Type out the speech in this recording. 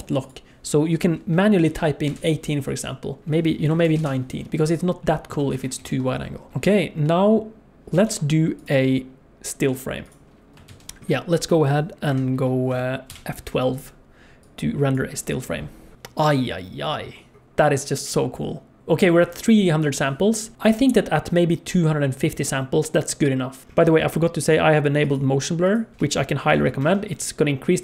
look. So you can manually type in 18, for example, maybe 19, because it's not that cool if it's too wide angle. Okay, now let's do a still frame. Yeah, let's go ahead and go F12 to render a still frame. That is just so cool. Okay, we're at 300 samples. I think that at maybe 250 samples, that's good enough. By the way, I forgot to say I have enabled motion blur, which I can highly recommend. It's going to increase